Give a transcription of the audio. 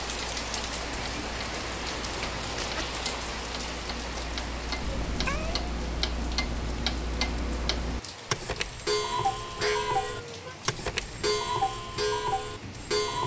(no speech)